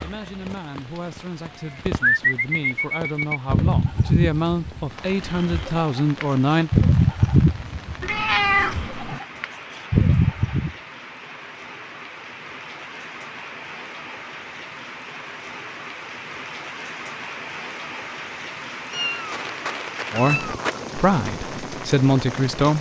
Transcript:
Imagine a man who has transacted business with me for I don't know how long, to the amount of 800,000 or 9. Or pride, said Monte Cristo.